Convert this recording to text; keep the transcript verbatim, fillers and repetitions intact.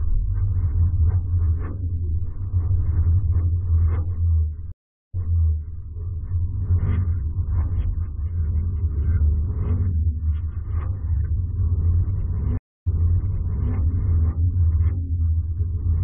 (no speech)